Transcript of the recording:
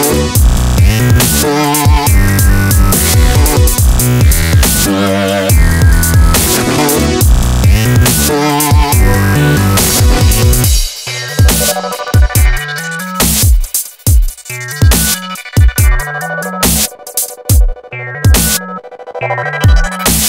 (no speech)